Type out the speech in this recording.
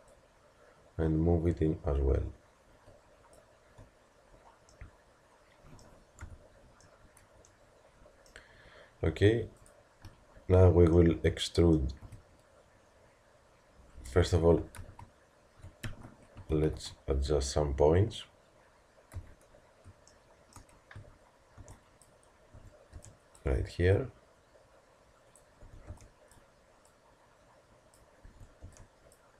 and move it in as well. Okay, now we will extrude. First of all, let's adjust some points. Right here.